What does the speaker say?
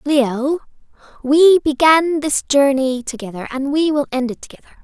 Leo, we began this journey together and we will end it together.